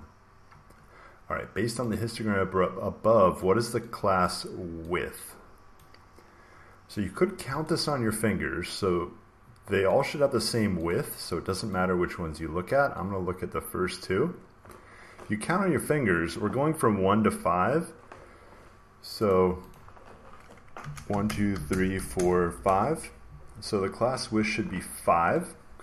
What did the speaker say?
All right, based on the histogram above, what is the class width? So you could count this on your fingers. So they all should have the same width, so it doesn't matter which ones you look at. I'm going to look at the first two. If you count on your fingers, we're going from 1 to 5. So 1, 2, 3, 4, 5. So the class width should be 5.